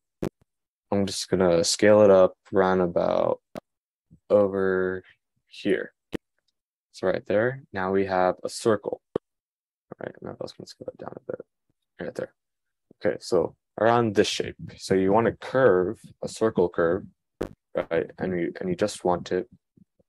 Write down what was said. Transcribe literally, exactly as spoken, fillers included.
I'm just gonna scale it up around about over here. So right there, now we have a circle. All right, now I was gonna scale it down a bit. Right there. Okay, so around this shape. So you want to curve a circle curve, right? And you and you just want it